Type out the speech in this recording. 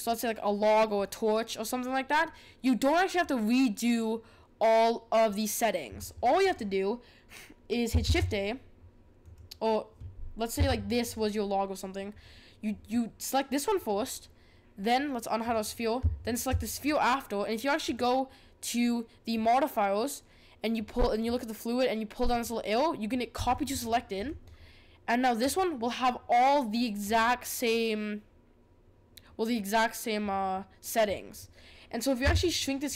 so let's say like a log or a torch or something like that, you don't actually have to redo all of these settings. All you have to do is hit Shift A, or let's say like this was your log or something. You select this one first, then let's unhide our sphere, then select the sphere after, and if you actually go to the modifiers and you look at the fluid and you pull down this little arrow, you can hit copy to selected, and now this one will have all the exact same settings. And so if you actually shrink this